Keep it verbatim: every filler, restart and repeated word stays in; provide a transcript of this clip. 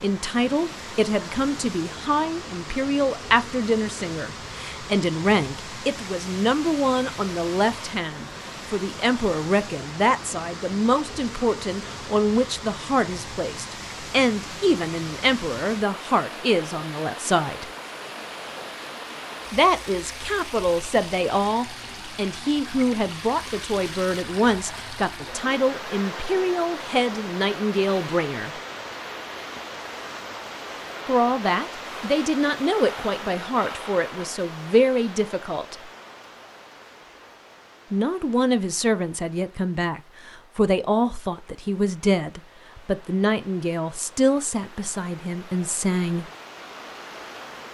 In title, it had come to be High Imperial After-Dinner Singer, and in rank, it was number one on the left hand, for the Emperor reckoned that side the most important on which the heart is placed, and even in an emperor, the heart is on the left side. "That is capital," said they all, and he who had bought the toy bird at once got the title Imperial Head Nightingale Bringer. For all that, they did not know it quite by heart, for it was so very difficult. Not one of his servants had yet come back, for they all thought that he was dead, but the nightingale still sat beside him and sang,